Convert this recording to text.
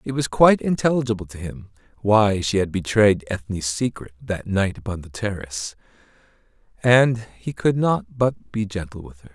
It was quite intelligible to him why she had betrayed Ethne's secret that night upon the terrace, and he could not but be gentle with her.